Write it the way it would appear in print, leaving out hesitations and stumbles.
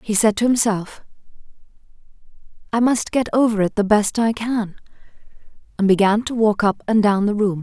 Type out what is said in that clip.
He said to himself, "I must get over it the best I can," and began to walk up and down the room.